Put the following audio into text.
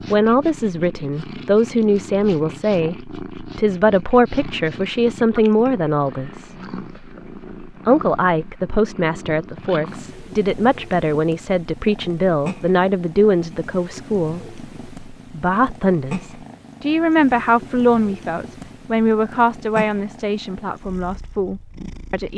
When all this is written, those who knew Sammy will say, "'Tis but a poor picture, for she is something more than all this." Uncle Ike, the postmaster at the Forks, did it much better when he said to Preachin' Bill, the night of the doin's at the Cove School, "Bah thunders! Do you remember how forlorn we felt when we were cast away on the station platform last fall, at